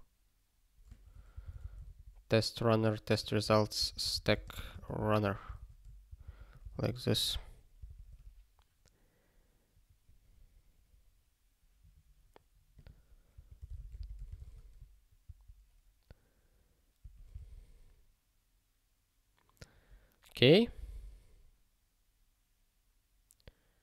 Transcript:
test runner, test results, stack runner, like this. Okay.